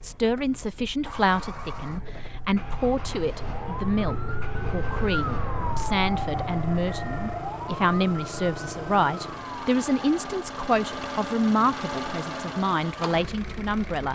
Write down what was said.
Stir in sufficient flour to thicken and pour to it the milk or cream. Sandford and Merton, if our memory serves us aright, there is an instance quoted of remarkable presence of mind relating to an umbrella